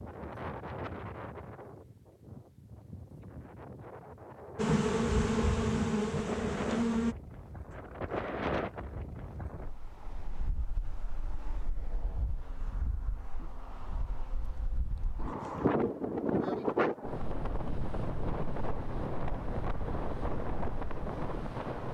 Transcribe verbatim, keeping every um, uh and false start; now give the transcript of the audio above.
(no speech)